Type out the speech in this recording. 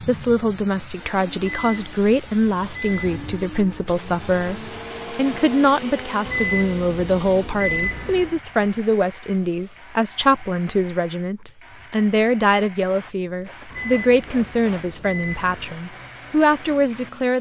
This little domestic tragedy caused great and lasting grief to the principal sufferer, and could not but cast a gloom over the whole party. He made this friend to the West Indies, as chaplain to his regiment, and there died of yellow fever, to the great concern of his friend and patron, who afterwards declared